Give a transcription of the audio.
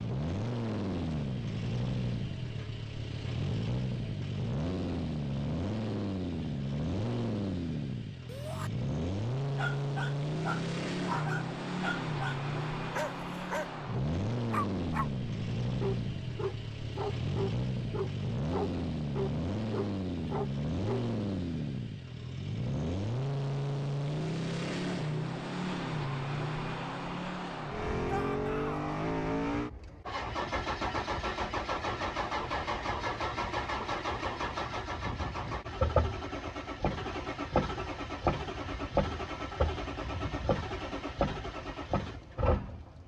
(no speech)